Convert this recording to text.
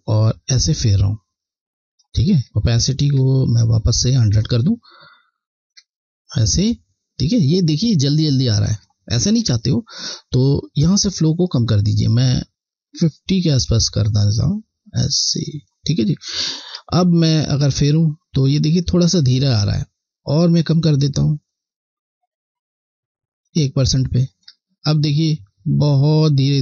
और ऐसे फेर रहा हूँ, ठीक है। ओपेसिटी को मैं वापस से 100 कर दूँ ऐसे, ठीक है। ये देखिए जल्दी जल्दी आ रहा है, ऐसे नहीं चाहते हो तो यहाँ से फ्लो को कम कर दीजिए। मैं 50 के आसपास कर देता हूँ ऐसे, ठीक है जी। अब मैं अगर फेरूं तो ये देखिए थोड़ा सा धीरे आ रहा है, और मैं कम कर देता हूँ 1% पे। अब देखिए बहुत धीरे